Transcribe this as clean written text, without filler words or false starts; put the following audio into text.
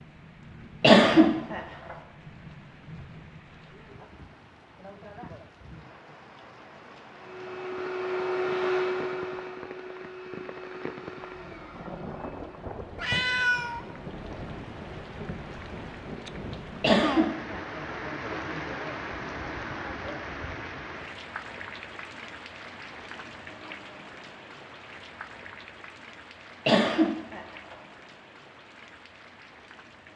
(no speech)